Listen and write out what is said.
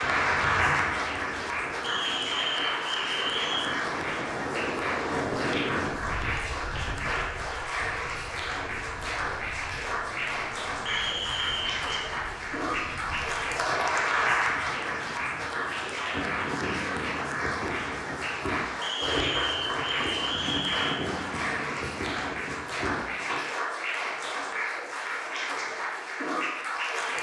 (no speech)